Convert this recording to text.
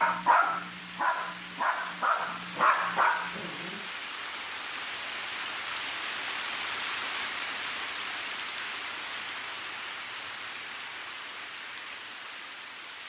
(no speech)